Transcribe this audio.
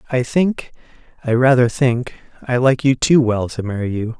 I rather think, I like you too well to marry you.